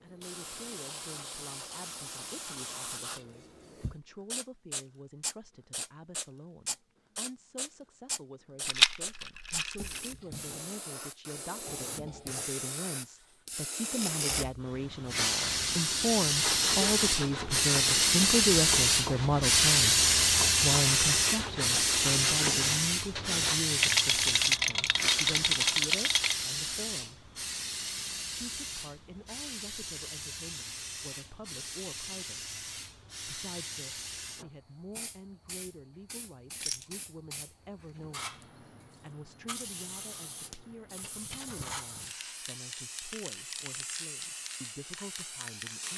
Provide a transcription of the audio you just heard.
At a later period, during the prolonged absence of Italy's active affairs, control of affairs was entrusted to the abbess alone. And so successful was her administration, and so vigorous were the measures which she adopted against the invading Wends, that she commanded the admiration of all. In form, all the plays preserved the simple directness of their model times, while in construction they embodied the noblest ideals of Christian teaching, which went to the theatre and the forum. She took part in all reputable entertainments, whether public or private. Besides this, she had more and greater legal rights than Greek women had ever known, and was treated rather as the peer and companion of man than as his toy or his slave. It is difficult to find in